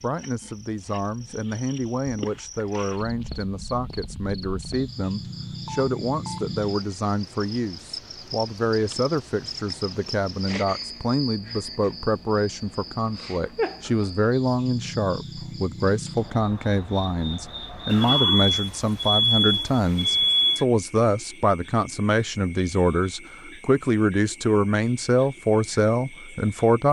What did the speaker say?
brightness of these arms and the handy way in which they were arranged in the sockets made to receive them showed at once that they were designed for use, while the various other fixtures of the cabin and docks plainly bespoke preparation for conflict. She was very long and sharp, with graceful concave lines, and might have measured some 500 tons. The vessel was thus, by the consummation of these orders, quickly reduced to her mainsail, foresail, and foretop.